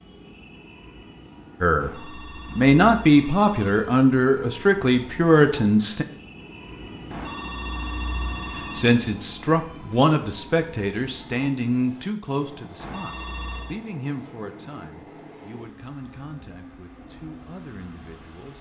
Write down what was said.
may not be popular under a strictly Puritan since it struck one of the spectators standing too close to the spot. Leaving him for a time, you would come in contact with two other individuals